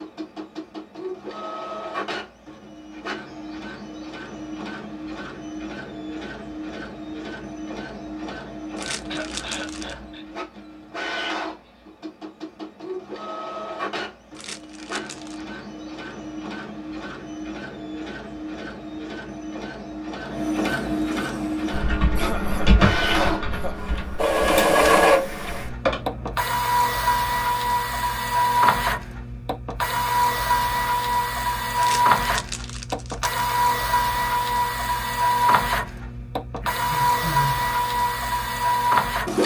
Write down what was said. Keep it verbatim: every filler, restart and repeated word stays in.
(no speech)